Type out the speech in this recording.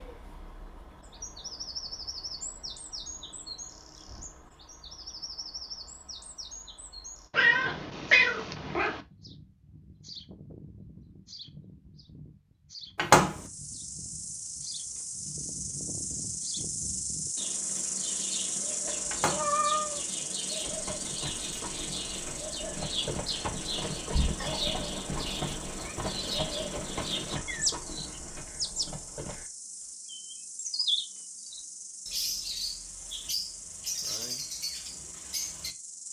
(no speech)